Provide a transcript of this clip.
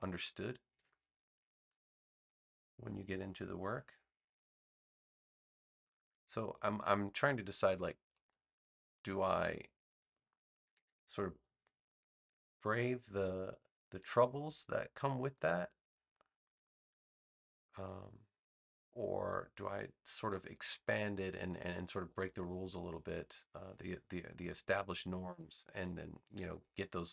understood when you get into the work. So I'm trying to decide, like, do I sort of brave the troubles that come with that, or do I sort of expand it and sort of break the rules a little bit, the established norms, and then, you know, get those